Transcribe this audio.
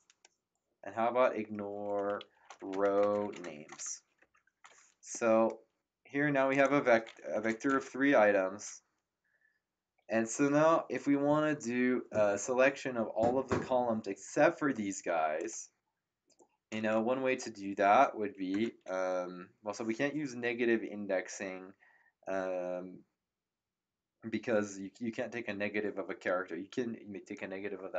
And how about ignore row names? So here now we have a vector of 3 items. And so now if we want to do a selection of all of the columns except for these guys, you know, one way to do that would be, well, so we can't use negative indexing because you can't take a negative of a character. You can take a negative of that